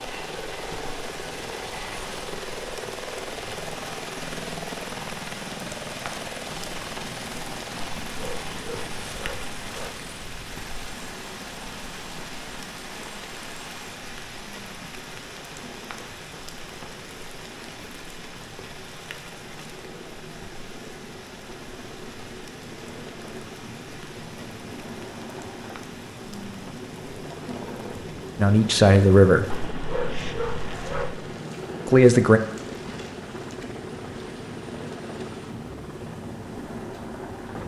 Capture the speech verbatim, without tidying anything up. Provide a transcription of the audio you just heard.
On each side of the river, clear as the grain.